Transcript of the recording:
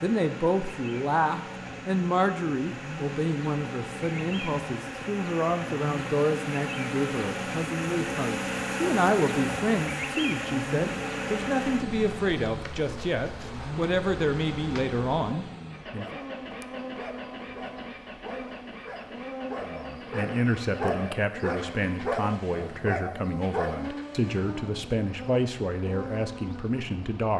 Then they both laughed, and Marjorie, obeying one of her sudden impulses, threw her arms around Dora's neck and gave her a cousinly hug. "You and I will be friends, too," she said. "There's nothing to be afraid of just yet, whatever there may be later on." And intercepted and captured a Spanish convoy of treasure coming overland. Messenger to the Spanish viceroy there asking permission to dock.